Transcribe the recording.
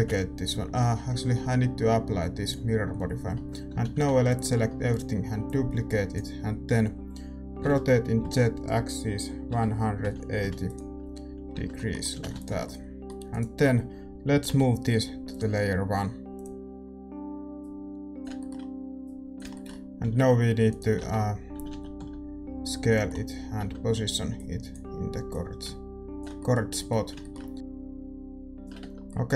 Get this one. Actually I need to apply this mirror modify. And now let's select everything and duplicate it and then rotate in Z-axis 180 degrees like that. And then let's move this to the layer 1. And now we need to scale it and position it in the correct spot.